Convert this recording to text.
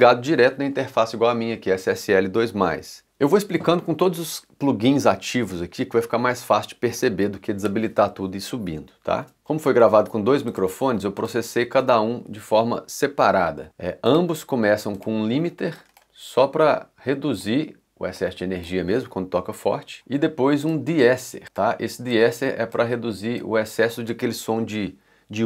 ligado direto na interface igual a minha aqui, SSL 2+. Eu vou explicando com todos os plugins ativos aqui, que vai ficar mais fácil de perceber do que desabilitar tudo e ir subindo, tá? Como foi gravado com 2 microfones, eu processei cada um de forma separada. Ambos começam com um limiter, só para reduzir o excesso de energia mesmo, quando toca forte, e depois um de-esser, tá? Esse de-esser é para reduzir o excesso de aquele som de